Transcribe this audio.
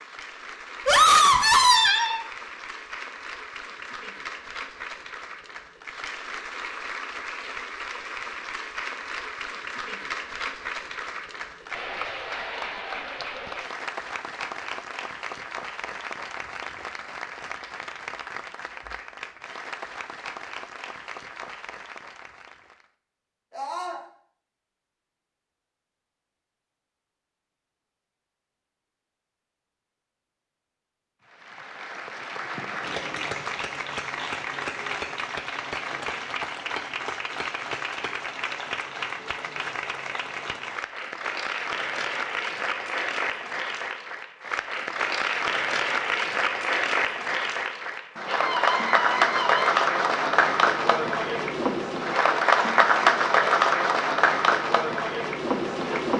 (no speech)